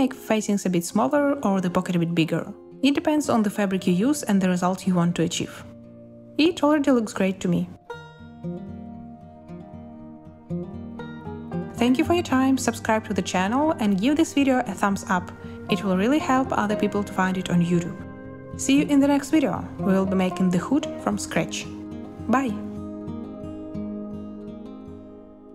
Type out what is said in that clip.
make facings a bit smaller or the pocket a bit bigger. It depends on the fabric you use and the result you want to achieve. It already looks great to me. Thank you for your time, subscribe to the channel and give this video a thumbs up. It will really help other people to find it on YouTube. See you in the next video. We will be making the hood from scratch. Bye!